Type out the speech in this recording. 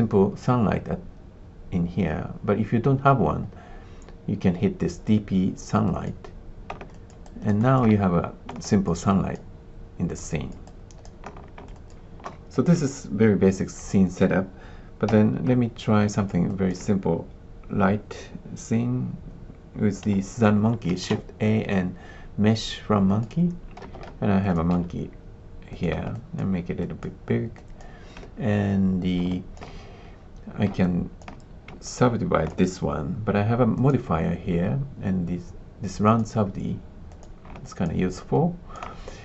simple sunlight in here, but if you don't have one, you can hit this DP sunlight, and now you have a simple sunlight in the scene. So this is very basic scene setup, but then let me try something very simple light scene with the Sun Monkey. Shift A and mesh from monkey, and I have a monkey here, and make it a little bit big, and I can subdivide this one, but I have a modifier here, and this run subd is kind of useful.